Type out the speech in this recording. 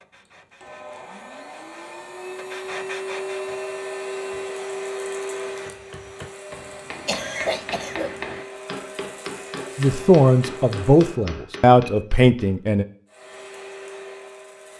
The thorns of both levels out of painting and